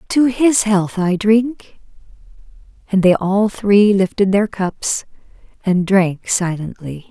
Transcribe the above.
To his health I drink." And they all three lifted their cups and drank silently.